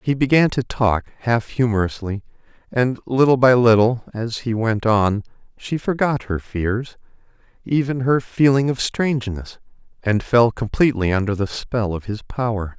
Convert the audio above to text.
He began to talk half humorously, and little by little, as he went on, she forgot her fears, even her feeling of strangeness, and fell completely under the spell of his power.